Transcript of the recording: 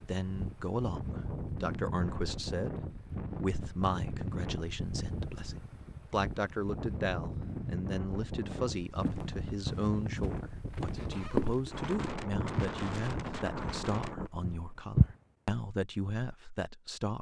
Then go along, Dr. Arnquist said, with my congratulations and blessing. Black Doctor looked at Dal, and then lifted Fuzzy up to his own shoulder. What do you propose to do now that you have that star on your collar? Now that you have that star